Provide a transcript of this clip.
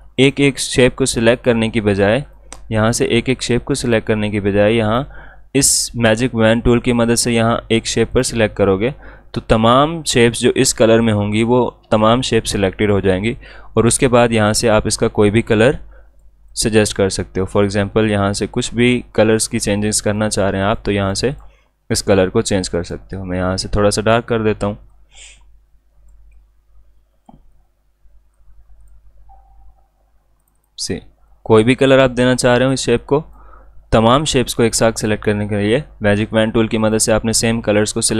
एक एक शेप को सिलेक्ट करने की बजाय, यहाँ से एक एक शेप को सिलेक्ट करने की बजाय यहाँ इस मैजिक वैन टूल की मदद से यहाँ एक शेप पर सिलेक्ट करोगे तो तमाम शेप्स जो इस कलर में होंगी वो तमाम शेप सिलेक्टेड हो जाएंगी। और उसके बाद यहाँ से आप इसका कोई भी कलर सजेस्ट कर सकते हो। फॉर एग्जांपल यहाँ से कुछ भी कलर्स की चेंजेस करना चाह रहे हैं आप, तो यहाँ से इस कलर को चेंज कर सकते हो। मैं यहाँ से थोड़ा सा डार्क कर देता हूँ। कोई भी कलर आप देना चाह रहे हो इस शेप को, तमाम शेप्स को एक साथ सिलेक्ट करने के लिए मैजिक वैन टूल की मदद से आपने सेम कलर्स को सिलेक्ट